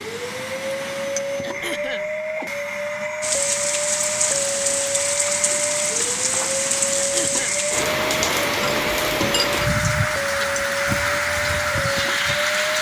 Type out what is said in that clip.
(no speech)